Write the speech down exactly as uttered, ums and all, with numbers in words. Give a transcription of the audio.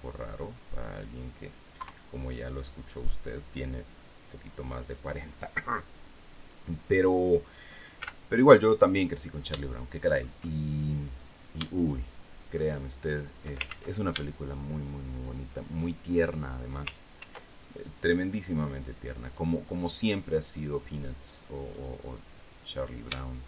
poco raro para alguien que, como ya lo escuchó usted, tiene un poquito más de cuarenta. Pero, pero igual yo también crecí con Charlie Brown, qué caray. Y, y uy, créame usted, es, es una película muy, muy, muy bonita, muy tierna además. Tremendísimamente tierna, como, como siempre ha sido Peanuts o, o, o Charlie Brown.